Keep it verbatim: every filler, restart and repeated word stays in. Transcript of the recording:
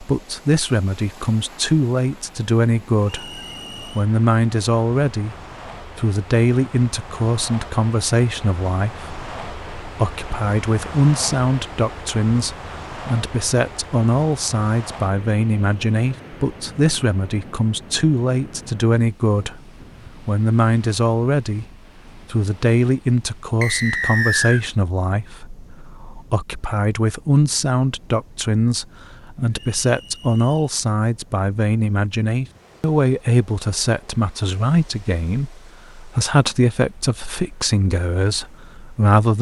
But this remedy comes too late to do any good, when the mind is already, through the daily intercourse and conversation of life, occupied with unsound doctrines and beset on all sides by vain imagination. But this remedy comes too late to do any good, when the mind is already, through the daily intercourse and conversation of life, occupied with unsound doctrines and beset on all sides by vain imagination. No way able to set matters right again has had the effect of fixing errors rather than